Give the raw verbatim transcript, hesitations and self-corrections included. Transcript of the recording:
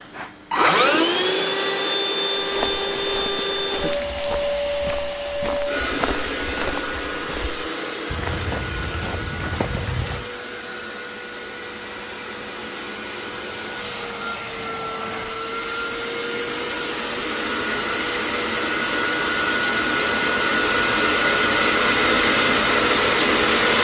(no speech)